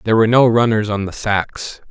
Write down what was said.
There were no runners on the sacks.